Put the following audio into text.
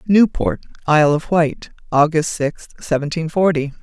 Newport, Isle of Wight, August 6, 1740.